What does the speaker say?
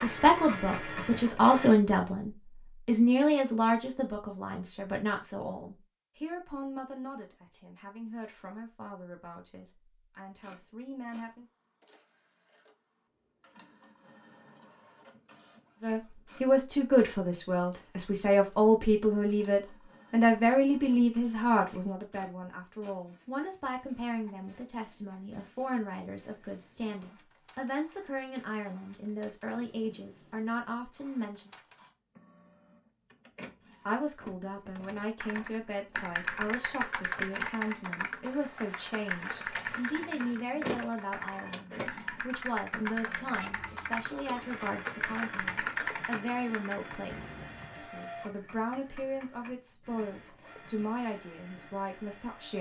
The Speckled Book, which is also in Dublin, is nearly as large as the Book of Leinster, but not so old. Hereupon Mother nodded at him, having heard from her father about it, and how 3 men had been. He was too good for this world, as we say of all people who leave it, and I verily believe his heart was not a bad one after all. One is by comparing them with the testimony of foreign writers of good standing. Events occurring in Ireland in those early ages are not often mentioned. I was called up, and when I came to her bedside, I was shocked to see her countenance. It was so changed. Indeed, they knew very little about Ireland, which was, in those times, especially as regards the continent, a very remote place. For the brown appearance of it spoiled, to my idea, his white moustache.